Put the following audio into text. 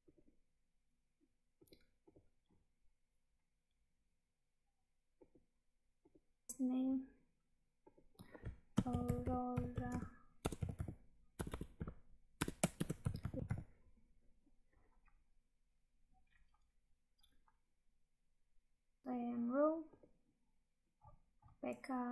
Name Aurora. Row backup.